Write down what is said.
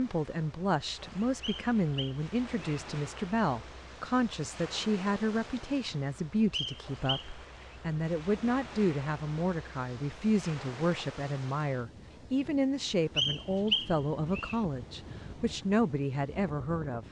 dimpled and blushed most becomingly when introduced to Mr. Bell, conscious that she had her reputation as a beauty to keep up, and that it would not do to have a Mordecai refusing to worship and admire, even in the shape of an old fellow of a college, which nobody had ever heard of.